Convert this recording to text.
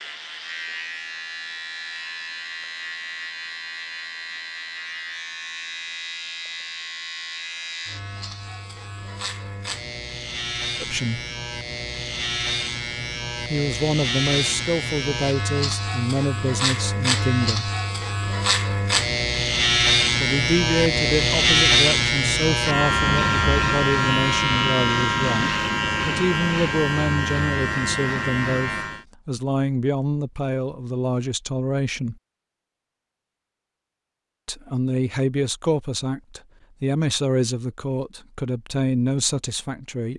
He was one of the most skillful debaters and men of business in the kingdom. But he deviated in opposite directions so far from what the great body of the nation regarded as right, that even liberal men generally considered them both as lying beyond the pale of the largest toleration. On the Habeas Corpus Act, the emissaries of the court could obtain no satisfactory